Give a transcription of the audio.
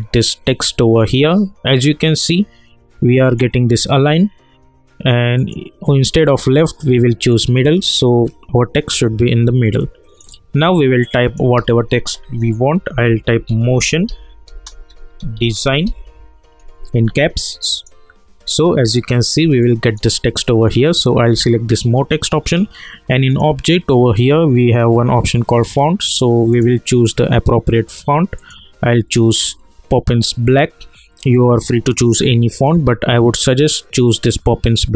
this text over here. As you can see, we are getting this align, and instead of left we will choose middle, so our text should be in the middle. Now we will type whatever text we want. I'll type motion design in caps. So as you can see, we will get this text over here. So I'll select this more text option, and in object over here we have one option called font, so we will choose the appropriate font. I'll choose Poppins Black. You are free to choose any font, but I would suggest choose this Poppins Black.